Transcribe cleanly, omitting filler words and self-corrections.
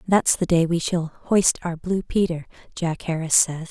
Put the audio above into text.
That's the day we shall hoist our Blue Peter, Jack Harris says.